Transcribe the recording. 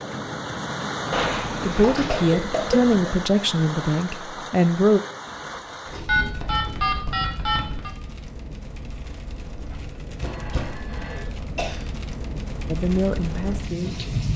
The bolt appeared, turning a projection in the bank, and wrote. At the mill in Passgate.